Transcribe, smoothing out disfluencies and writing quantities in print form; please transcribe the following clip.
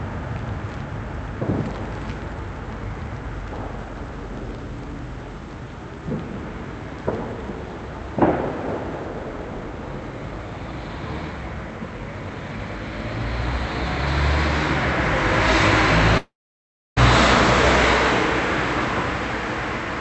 (no speech)